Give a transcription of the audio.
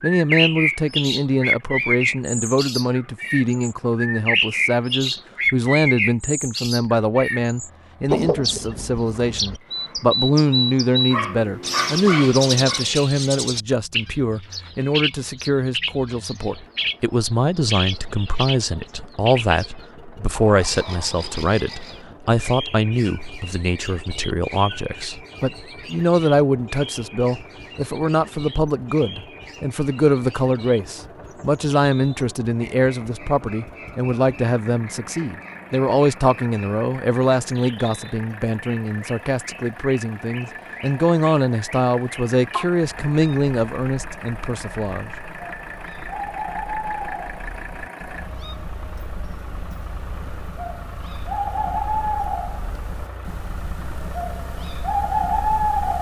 Many a man would have taken the Indian appropriation and devoted the money to feeding and clothing the helpless savages whose land had been taken from them by the white man in the interests of civilization. But Balloon knew their needs better. Anuyu would only have to show him that it was just and pure in order to secure his cordial support. It was my design to comprise in it all that, before I set myself to write it, I thought I knew of the nature of material objects. But you know that I wouldn't touch this bill if it were not for the public good, and for the good of the colored race. Much as I am interested in the heirs of this property, and would like to have them succeed. They were always talking in the row, everlastingly gossiping, bantering, and sarcastically praising things, and going on in a style which was a curious commingling of earnest and persiflage.